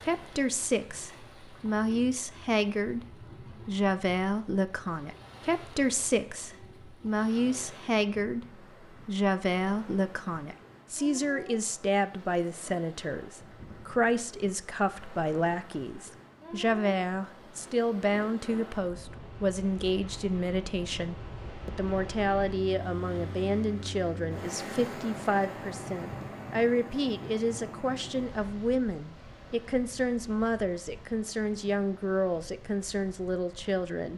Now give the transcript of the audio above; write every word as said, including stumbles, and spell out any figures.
Chapter six. Marius Haggard, Javert Laconic. Chapter six. Marius Haggard, Javert Laconic. Caesar is stabbed by the senators. Christ is cuffed by lackeys. Javert, still bound to the post, was engaged in meditation. But the mortality among abandoned children is fifty-five percent. I repeat, it is a question of women. It concerns mothers, it concerns young girls, it concerns little children.